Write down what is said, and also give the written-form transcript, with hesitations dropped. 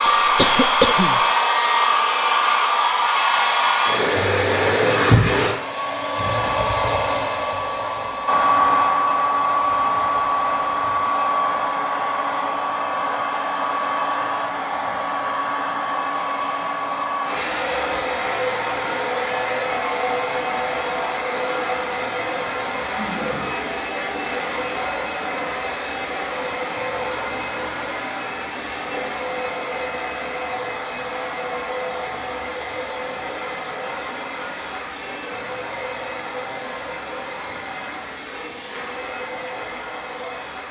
(no speech)